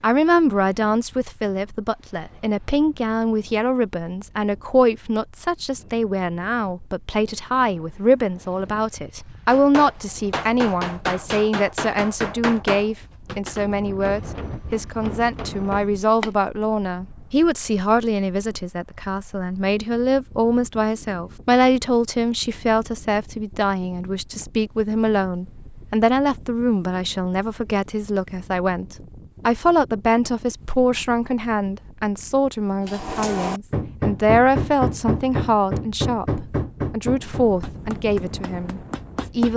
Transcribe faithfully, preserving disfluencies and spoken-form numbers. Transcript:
I remember I danced with Philip the butler in a pink gown with yellow ribbons, and a coif not such as they wear now, but plaited high, with ribbons all about it. I will not deceive anyone by saying that Sir Ensor Doone gave, in so many words, his consent to my resolve about Lorna. He would see hardly any visitors at the castle, and made her live almost by herself. My lady told him she felt herself to be dying, and wished to speak with him alone, and then I left the room, but I shall never forget his look as I went. I followed the bent of his poor shrunken hand, and sought among the pilings, and there I felt something hard and sharp, and drew it forth and gave it to him. His evil